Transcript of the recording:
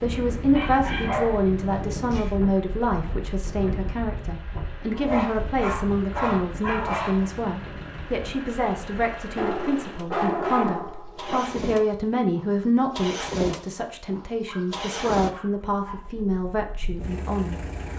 that she was inadvertently drawn into that dishonourable mode of life which has stained her character, and given her a place among the criminals noticed in this work, yet she possessed a rectitude of principle and of conduct far superior to many who have not been exposed to such temptations to swerve from the path of female virtue and honour.